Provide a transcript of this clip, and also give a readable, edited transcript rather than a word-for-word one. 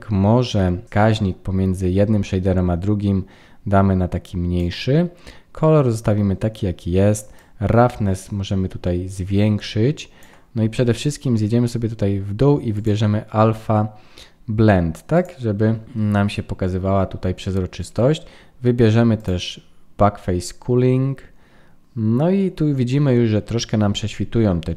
Może wskaźnik pomiędzy jednym shaderem a drugim damy na taki mniejszy. Kolor zostawimy taki, jaki jest. Roughness możemy tutaj zwiększyć. No i przede wszystkim zjedziemy sobie tutaj w dół i wybierzemy Alpha Blend, tak, żeby nam się pokazywała tutaj przezroczystość. Wybierzemy też Backface Cooling. No i tu widzimy już, że troszkę nam prześwitują te